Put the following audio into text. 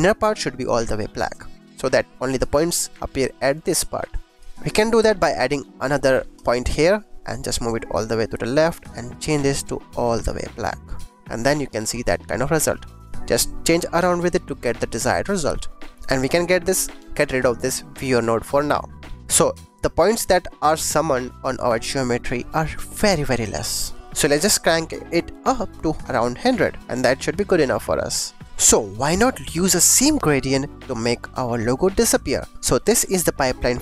inner part should be all the way black, so that only the points appear at this part. We can do that by adding another point here and just move it all the way to the left and change this to all the way black, and then you can see that kind of result. Just change around with it to get the desired result, and we can get rid of this viewer node for now. So the points that are summoned on our geometry are very less. So let's just crank it up to around 100, and that should be good enough for us. So why not use a seam gradient to make our logo disappear? So this is the pipeline